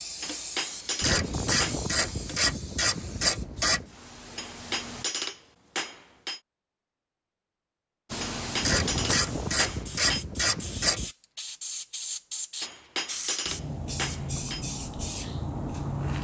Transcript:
(no speech)